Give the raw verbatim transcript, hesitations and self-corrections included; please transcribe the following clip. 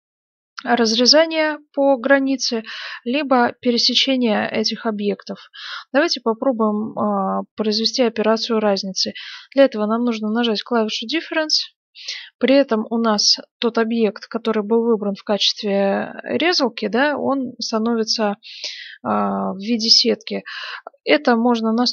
разрезание по границе, либо пересечение этих объектов. Давайте попробуем а, произвести операцию разницы. Для этого нам нужно нажать клавишу Difference. При этом у нас тот объект, который был выбран в качестве резалки, да, он становится а, в виде сетки. Это можно настроить